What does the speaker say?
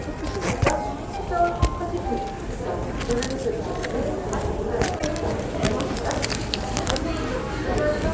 (no speech)